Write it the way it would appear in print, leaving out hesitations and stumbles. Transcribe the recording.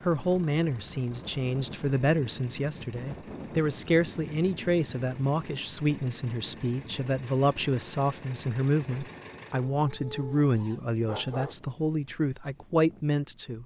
Her whole manner seemed changed for the better since yesterday. There was scarcely any trace of that mawkish sweetness in her speech, of that voluptuous softness in her movement. "I wanted to ruin you, Alyosha, that's the holy truth. I quite meant to.